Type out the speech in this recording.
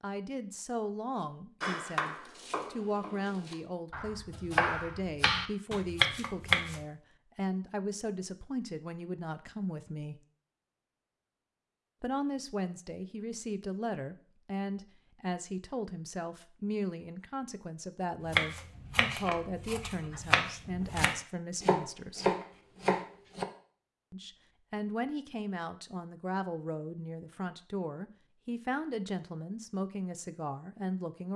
"I did so long," he said, "to walk round the old place with you the other day, before these people came there, and I was so disappointed when you would not come with me." But on this Wednesday he received a letter, and, as he told himself, merely in consequence of that letter, he called at the attorney's house and asked for Miss Mensters. And when he came out on the gravel road near the front door, he found a gentleman smoking a cigar and looking